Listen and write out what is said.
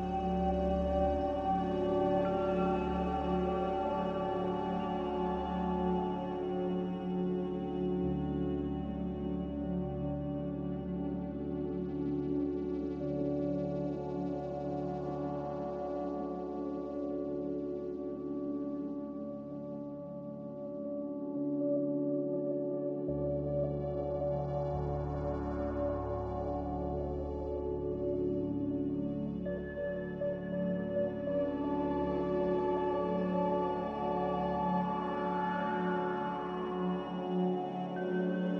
(no speech)